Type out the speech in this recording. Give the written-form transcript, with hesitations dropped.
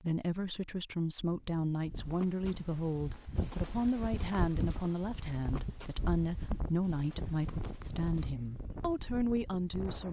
Then ever Sir Tristram smote down knights wonderly to behold, but upon the right hand and upon the left hand, that unneth no knight might withstand him. Now turn we unto Sir